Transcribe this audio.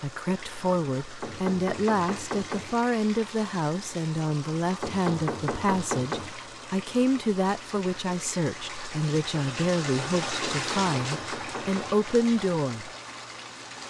I crept forward, and at last, at the far end of the house and on the left hand of the passage, I came to that for which I searched, and which I barely hoped to find, an open door.